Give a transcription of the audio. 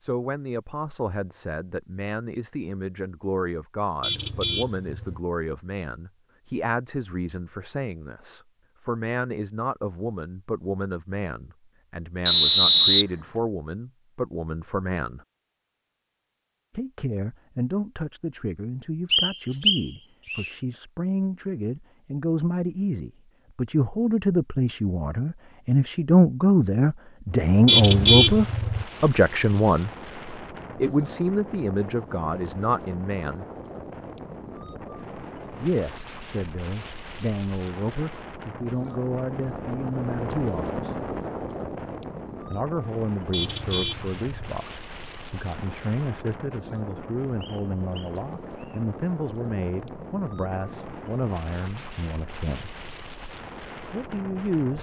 So when the Apostle had said that man is the image and glory of God, but woman is the glory of man, he adds his reason for saying this. For man is not of woman, but woman of man. And man was not created for woman, but woman for man. Take care and don't touch the trigger until you've got your bead, for she's spring-triggered and goes mighty easy. But you hold her to the place you want her, and if she don't go there, dang old roper. Objection 1. It would seem that the image of God is not in man. Yes, said Billy, dang old roper. If we don't go, our death begin no matter who offers. An auger hole in the breech served for a grease box. The cotton string assisted a single screw in holding on the lock, and the thimbles were made, one of brass, one of iron, and one of tin. What do you use